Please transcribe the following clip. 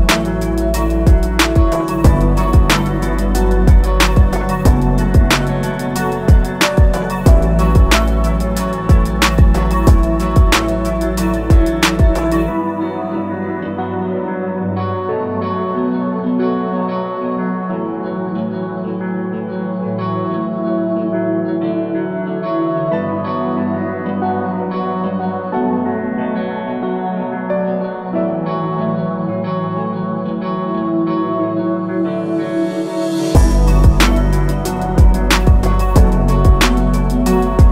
(no speech)